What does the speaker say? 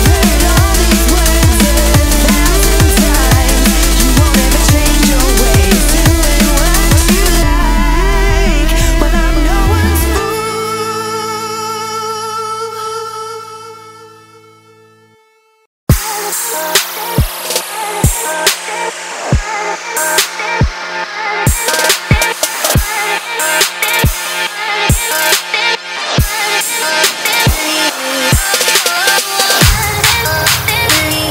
(no speech)